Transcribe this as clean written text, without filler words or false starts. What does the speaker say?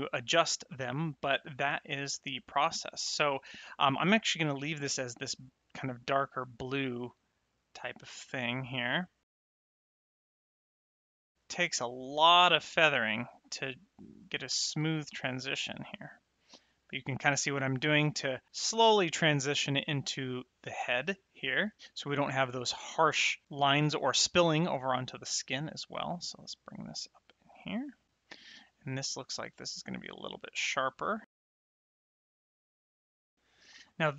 adjust them, but that is the process. So I'm actually going to leave this as this kind of darker blue type of thing here. It takes a lot of feathering to get a smooth transition here. But you can kind of see what I'm doing to slowly transition it into the head here, so we don't have those harsh lines or spilling over onto the skin as well. So let's bring this up in here. And this looks like this is going to be a little bit sharper. Now